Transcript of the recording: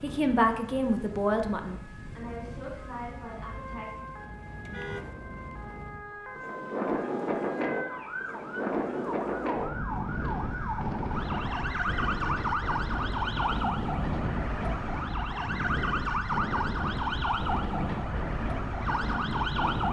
He came back again with the boiled mutton. And I was so excited by the appetite.